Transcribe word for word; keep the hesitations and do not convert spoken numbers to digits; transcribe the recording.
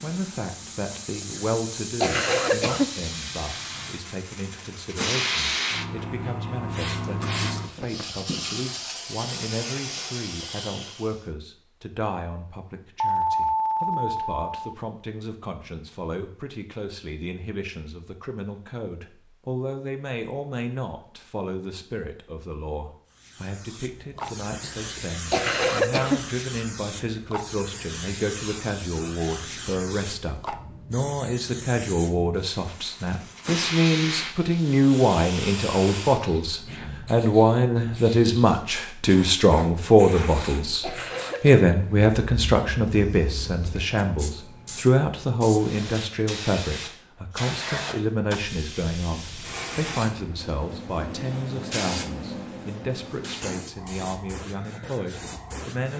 When the fact that the well-to-do do not end thus is taken into consideration, it becomes manifest that it is the fate of at least one in every three adult workers to die on public charity. For the most part, the promptings of conscience follow pretty closely the inhibitions of the criminal code, although they may or may not follow the spirit of the law. I have depicted the nights they spend, and how, driven in by physical exhaustion, they go to the casual ward for a rest-up. Nor is the casual ward a soft snap. This means putting new wine into old bottles, and wine that is much too strong for the bottles. Here, then, we have the construction of the abyss and the shambles. Throughout the whole industrial fabric, a constant elimination is going on. They find themselves, by tens of thousands, in desperate straits in the army of the unemployed. The men